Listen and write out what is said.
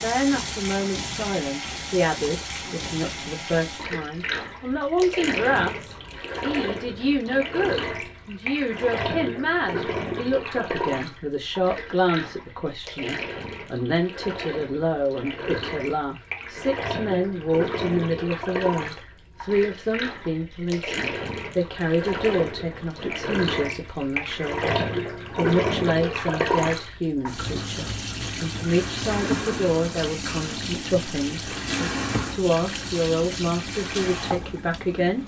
Then, after a moment's silence, he added, looking up for the first time, "I'm not wanting grass. He did you no good, and you drove him mad." He looked up again with a sharp glance at the questioner, and then tittered a low and bitter laugh. 6 men walked in the middle of the road, 3 of them being policemen. They carried a door taken off its hinges upon their shoulders, in which lay some dead human creature, and from each side of the door there were constant buffings, as to ask your old master if he would take you back again.